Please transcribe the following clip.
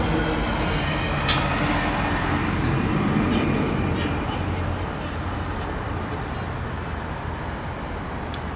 (no speech)